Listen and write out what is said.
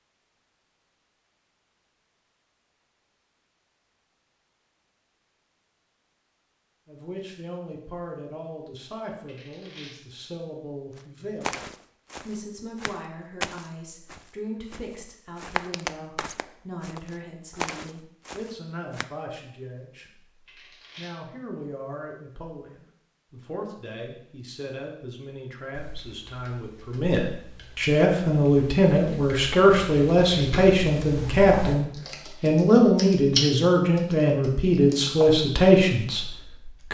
of which the only part at all decipherable is the syllable vil. Mrs. McGuire, her eyes dreamed fixed out the window, nodded her head slowly. It's enough, I should judge. Now here we are at Napoleon. The fourth day, he set up as many traps as time would permit. Chef and the lieutenant were scarcely less impatient than the captain, and little needed his urgent and repeated solicitations.